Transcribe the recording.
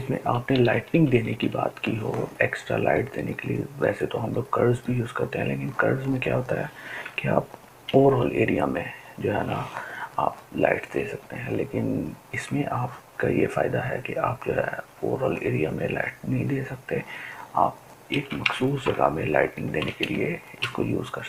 इसमें आपने लाइटनिंग देने की बात की हो, एक्स्ट्रा लाइट देने के लिए, वैसे तो हम लोग कर्व्स भी यूज़ करते हैं, लेकिन कर्व्स में क्या होता है कि आप ओवरऑल एरिया में जो है ना आप लाइट दे सकते हैं, लेकिन इसमें आपका ये फ़ायदा है कि आप जो है ओवरऑल एरिया में लाइट नहीं दे सकते, आप एक मखसूस जगह में लाइटिंग देने के लिए इसको यूज़ कर सकते हैं।